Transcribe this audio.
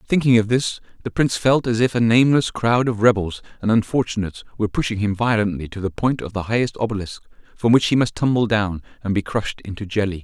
Thinking of this, the prince felt as if a nameless crowd of rebels and unfortunates were pushing him violently to the point of the highest obelisk, from which he must tumble down and be crushed into jelly.